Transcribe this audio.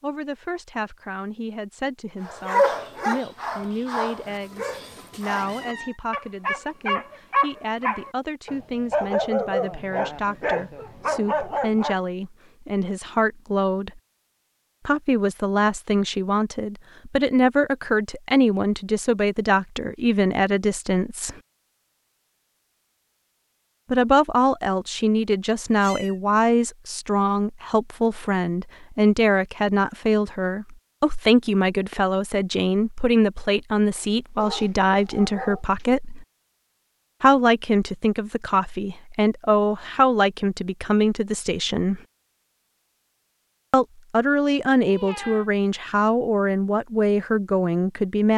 Over the first half-crown he had said to himself, milk and new-laid eggs. Now, as he pocketed the second, he added the other 2 things mentioned by the parish doctor, soup and jelly, and his heart glowed. Coffee was the last thing she wanted, but it never occurred to anyone to disobey the doctor, even at a distance. But above all else, she needed just now a wise, strong, helpful friend, and Derek had not failed her. "Oh, thank you, my good fellow," said Jane, putting the plate on the seat while she dived into her pocket. How like him to think of the coffee, and oh, how like him to be coming to the station. Felt utterly unable to arrange how or in what way her going could be managed.